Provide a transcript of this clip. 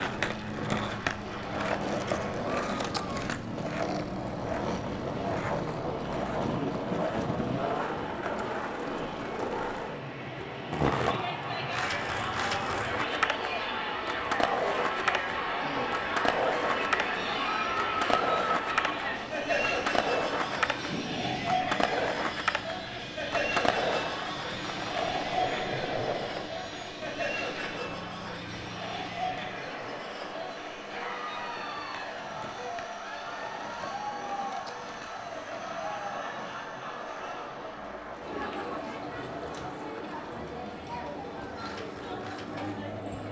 (no speech)